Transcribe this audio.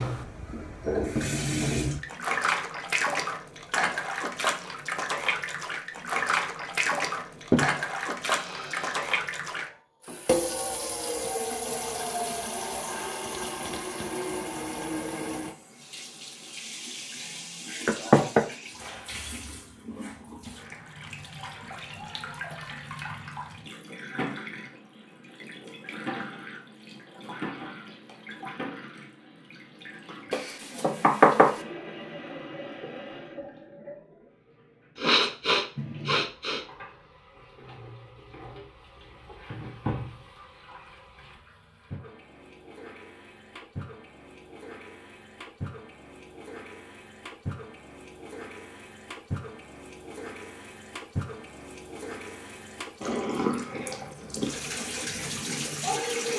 (no speech)